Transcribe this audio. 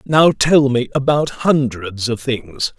Now tell me about hundreds of things.